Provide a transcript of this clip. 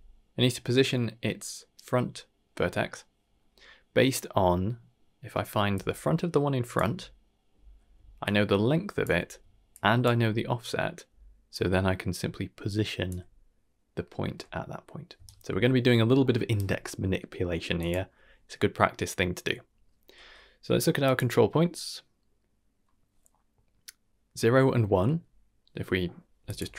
It needs to position its front vertex based on, if I find the front of the one in front, I know the length of it, and I know the offset, so then I can simply position the point at that point. So we're going to be doing a little bit of index manipulation here. It's a good practice thing to do. So let's look at our control points. 0 and 1. Let's just